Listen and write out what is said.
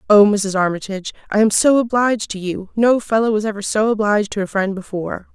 "Oh, Mrs. Armitage, I am so obliged to you. No fellow was ever so obliged to a friend before."